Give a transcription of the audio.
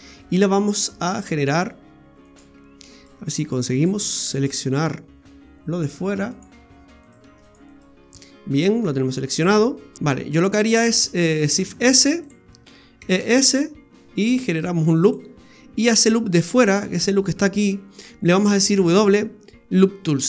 y la vamos a generar. A ver si conseguimos seleccionar lo de fuera. Bien, lo tenemos seleccionado. Vale, yo lo que haría es Shift S, ES, y generamos un loop. Y a ese loop de fuera, que es el loop que está aquí, le vamos a decir W, Loop Tools.